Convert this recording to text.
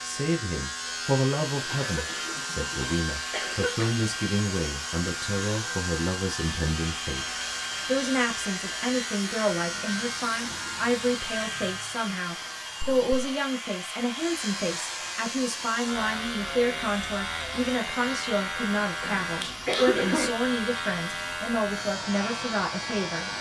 Save him, for the love of heaven, said Rowena, her firmness giving way under terror for her lover's impending fate. There was an absence of anything girl-like in her fine, ivory-pale face somehow, though it was a young face and a handsome face, at whose fine line and clear contour even a connoisseur could not have cavilled. Good and sore need of friends, and Mowgli never forgot a favor